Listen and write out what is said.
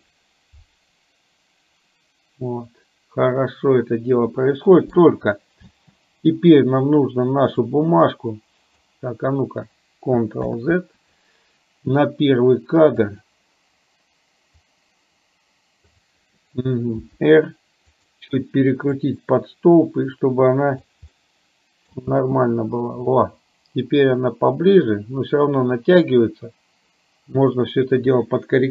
Вот. Хорошо это дело происходит. Только теперь нам нужно нашу бумажку. Так, а ну-ка, Ctrl-Z. На первый кадр. R. Чуть перекрутить под столб, и чтобы она нормально была. Во. Теперь она поближе, но все равно натягивается. Можно все это дело подкорректировать.